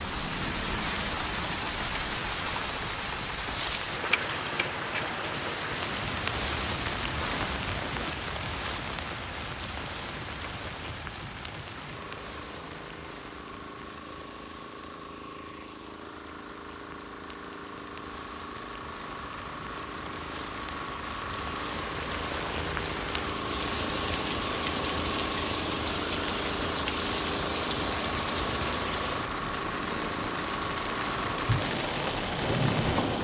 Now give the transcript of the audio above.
(no speech)